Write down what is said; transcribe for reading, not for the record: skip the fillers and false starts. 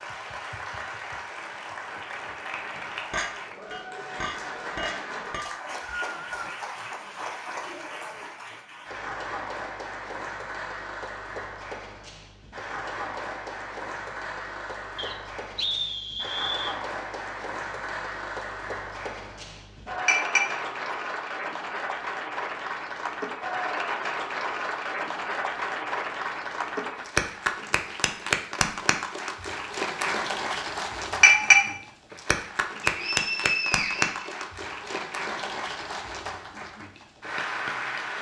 (no speech)